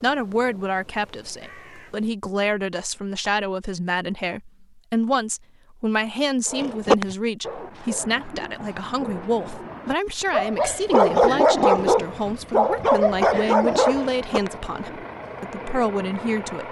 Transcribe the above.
Not a word would our captive say, but he glared at us from the shadow of his matted hair, and once, when my hand seemed within his reach, he snapped at it like a hungry wolf. But I'm sure I am exceedingly obliged to you, Mr. Holmes, for the workmanlike way in which you laid hands upon him. But the Pearl wouldn't hear to it.